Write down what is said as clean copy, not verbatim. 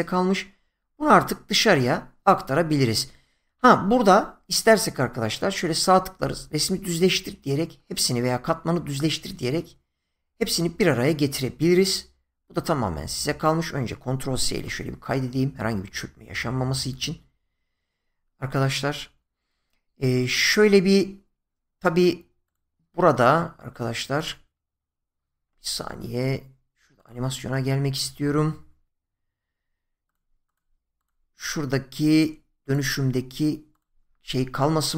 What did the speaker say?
kalmış. Bunu artık dışarıya aktarabiliriz. Burada istersek arkadaşlar şöyle sağ tıklarız. Resmi düzleştir diyerek hepsini veya katmanı düzleştir diyerek hepsini bir araya getirebiliriz. Bu da tamamen size kalmış. Önce Ctrl+C ile şöyle bir kaydedeyim. Herhangi bir çökme yaşanmaması için. Arkadaşlar şöyle bir tabi burada arkadaşlar bir saniye şurada animasyona gelmek istiyorum. Şuradaki dönüşümdeki şey kalmasın.